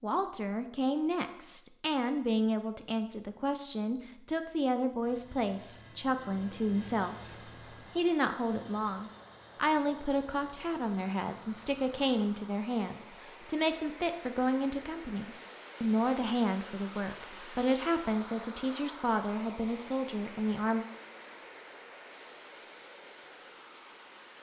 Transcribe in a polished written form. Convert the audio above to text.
Walter came next, and being able to answer the question, took the other boy's place, chuckling to himself. He did not hold it long. I only put a cocked hat on their heads and stick a cane into their hands, to make them fit for going into company. Nor the hand for the work, but it happened that the teacher's father had been a soldier in the army.